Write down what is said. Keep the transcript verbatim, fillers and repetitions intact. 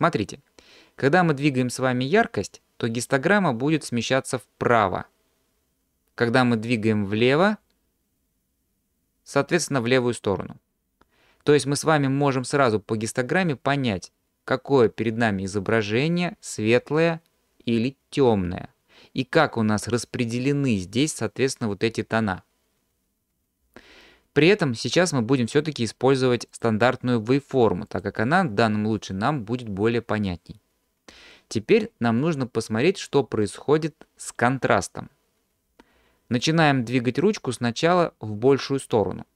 Смотрите, когда мы двигаем с вами яркость, то гистограмма будет смещаться вправо. Когда мы двигаем влево, соответственно, в левую сторону. То есть мы с вами можем сразу по гистограмме понять, какое перед нами изображение, светлое или темное. И как у нас распределены здесь, соответственно, вот эти тона. При этом сейчас мы будем все-таки использовать стандартную вейвформу, так как она в данном случае нам будет более понятней. Теперь нам нужно посмотреть, что происходит с контрастом. Начинаем двигать ручку сначала в большую сторону.